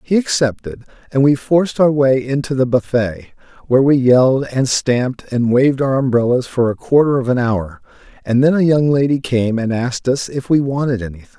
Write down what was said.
He accepted, and we forced our way into the buffet, where we yelled and stamped and waved our umbrellas for a quarter of an hour, and then a young lady came and asked us if we wanted anything.